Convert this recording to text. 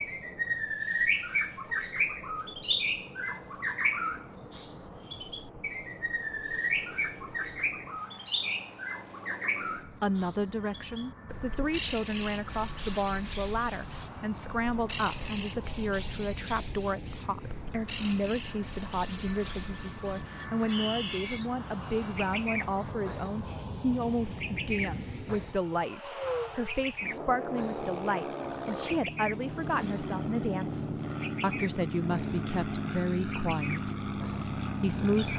Another direction? The three children ran across the barn to a ladder and scrambled up and disappeared through a trapdoor at the top. Eric had never tasted hot ginger cookies before, and when Nora gave him one, a big round one all for his own, he almost danced with delight. Her face was sparkling with delight, and she had utterly forgotten herself in the dance. The doctor said you must be kept very quiet. He smoothed